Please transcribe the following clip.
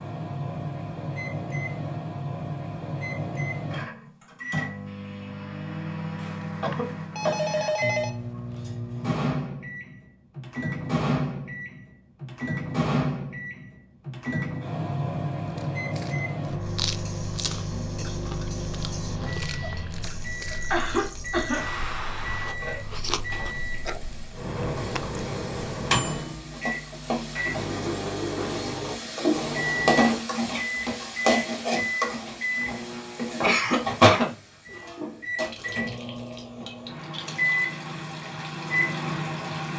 (no speech)